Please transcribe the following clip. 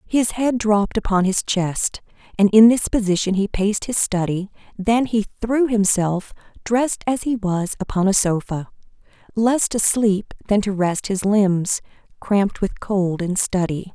His head dropped upon his chest, and in this position he paced his study. Then he threw himself, dressed as he was, upon a sofa, less to sleep than to rest his limbs, cramped with cold and study.